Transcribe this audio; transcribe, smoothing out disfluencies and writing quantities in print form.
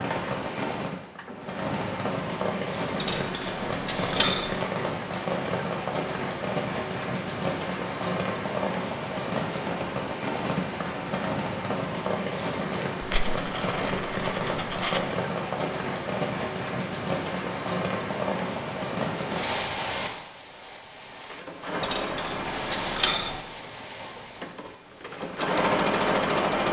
(no speech)